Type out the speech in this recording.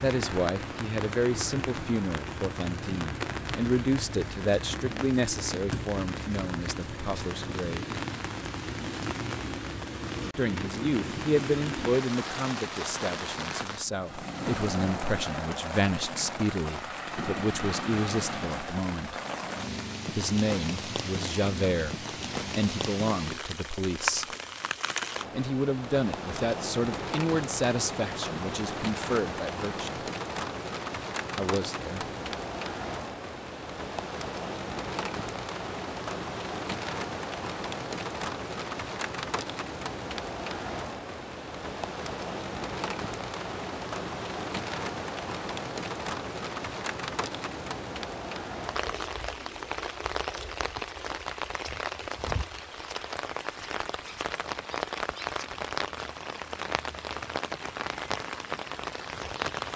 that his wife he had a very simple funeral for Fantine, and reduced it to that strictly necessary form known as the pauper's grave. During his youth he had been employed in the convict establishments of the South. It was an impression which vanished speedily, but which was irresistible at the moment. His name was Javert, and he belonged to the police. And he would have done it with that sort of inward satisfaction which is conferred by virtue. How was there?